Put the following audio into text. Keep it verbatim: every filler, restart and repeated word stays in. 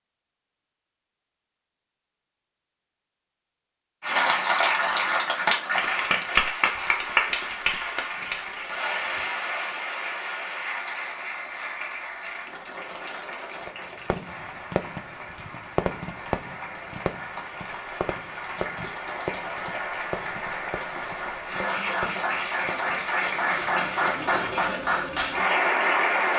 (no speech)